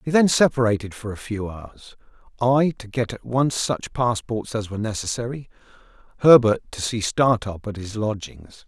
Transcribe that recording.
They then separated for a few hours, I to get at once such passports as were necessary, Herbert to see Startop at his lodgings.